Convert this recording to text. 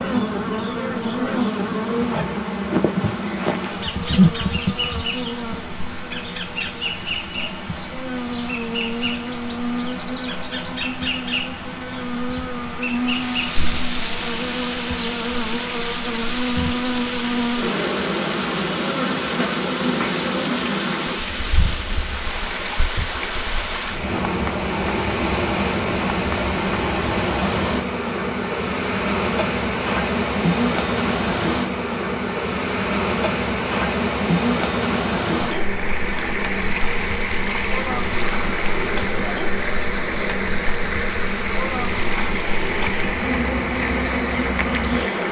(no speech)